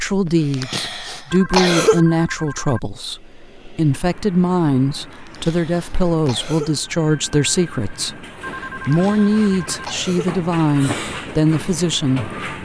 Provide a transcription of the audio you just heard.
Natural deeds do breed unnatural troubles. Infected minds to their deaf pillows will discharge their secrets. More needs she the divine than the physician,